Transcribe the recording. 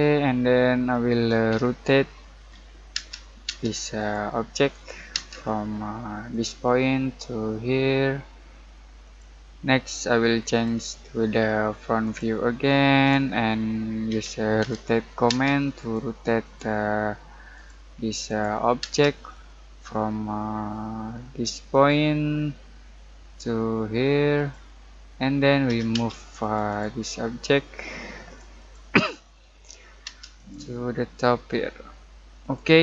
and then I will rotate this object from this point to here. Next I will change to the front view again and use a rotate command to rotate this object from this point to here, and then we move this object to the top here. Okay,